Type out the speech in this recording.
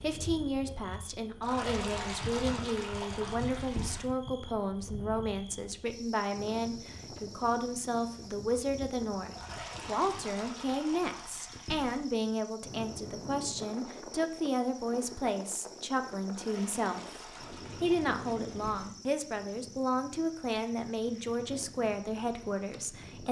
15 years passed, and all England was reading eagerly the wonderful historical poems and romances written by a man who called himself the Wizard of the North. Walter came next, and, being able to answer the question, took the other boy's place, chuckling to himself. He did not hold it long. His brothers belonged to a clan that made George's Square their headquarters,